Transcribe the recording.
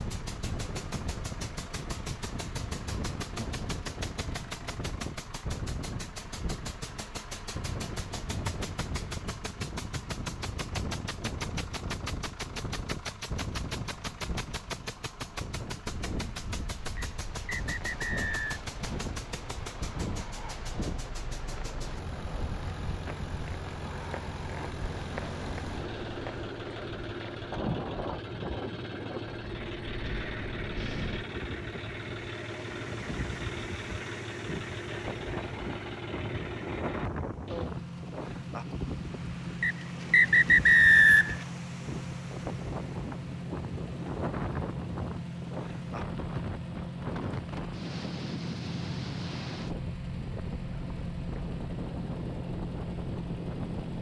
(no speech)